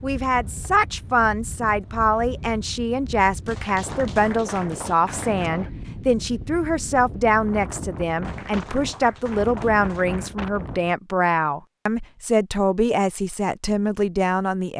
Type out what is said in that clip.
We've had such fun, sighed Polly, and she and Jasper cast their bundles on the soft sand. Then she threw herself down next to them and pushed up the little brown rings from her damp brow. Said Toby as he sat timidly down on the